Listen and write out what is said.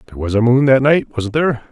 There was a moon that night, wasn't there?